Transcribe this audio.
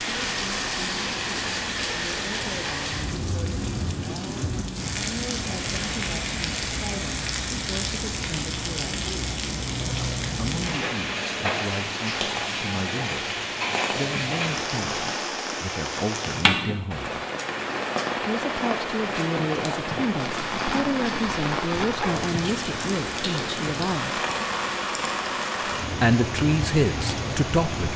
There are many things that have also lived in home. Those attached to a deity as attendants partly represent the original animistic root from which he evolved. And the tree's his to talk with